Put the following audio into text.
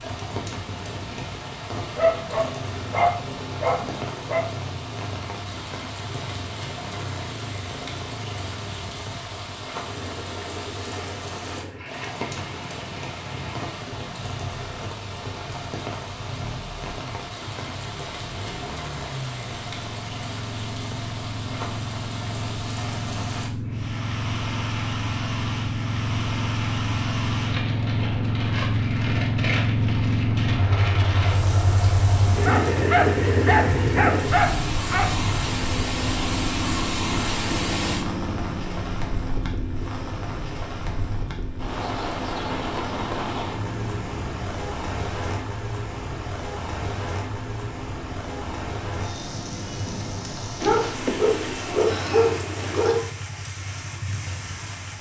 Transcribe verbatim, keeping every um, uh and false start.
(no speech)